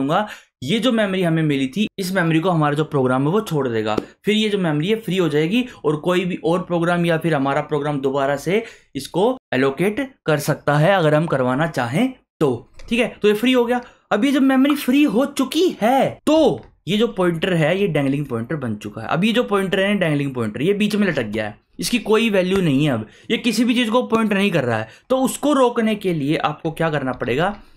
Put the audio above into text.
ये जो मेमोरी हमें मिली थी इस मेमोरी को हमारा जो प्रोग्राम है वो छोड़ देगा, फिर ये जो मेमोरी है फ्री हो जाएगी और कोई भी और प्रोग्राम या फिर हमारा प्रोग्राम दोबारा से इसको एलोकेट कर सकता है अगर हम करवाना चाहें तो। ठीक है, तो ये फ्री हो गया। अब ये जब मेमोरी फ्री हो चुकी है तो ये जो पॉइंटर है ये डैंगलिंग पॉइंटर बन चुका है। अब ये जो पॉइंटर है डैंगलिंग पॉइंटर ये बीच में लटक गया है, इसकी कोई वैल्यू नहीं है, अब ये किसी भी चीज को पॉइंट नहीं कर रहा है। तो उसको रोकने के लिए आपको क्या करना पड़ेगा,